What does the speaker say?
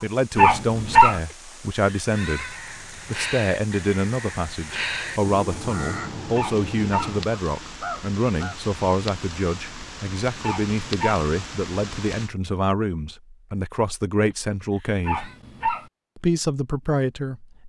It led to a stone stair, which I descended. The stair ended in another passage, or rather tunnel, also hewn out of the bedrock, and running, so far as I could judge, exactly beneath the gallery that led to the entrance of our rooms, and across the great central cave. Peace of the proprietor.